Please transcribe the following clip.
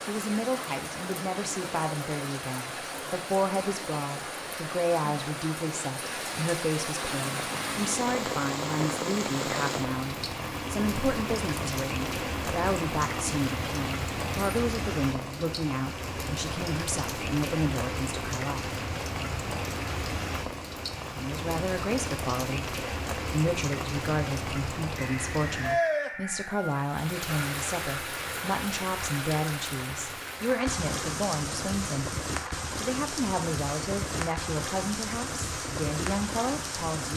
He was a middle height and would never see 5 and 30 again. Her forehead was broad, her grey eyes were deeply set, and her face was clean. I'm sorry to find that I must leave you for half an hour. Some important business is waiting, but I will be back soon if I can. Barbara was at the window, looking out, and she came herself and opened the door to Mr. Carlyle. It was rather a graceful quality, and Richard was regarded as complete misfortune. Mr. Carlyle entertained him to supper, mutton chops and bread and cheese. You were intimate with the Thorns of Swinton. Do they happen to have any relative, a nephew or cousin perhaps? A dandy young fellow, tall as